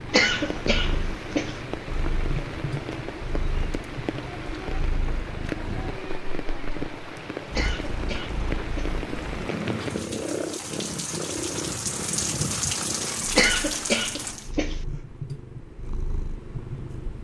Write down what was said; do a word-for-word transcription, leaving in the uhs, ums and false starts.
(no speech)